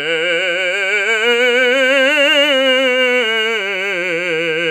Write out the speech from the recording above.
(no speech)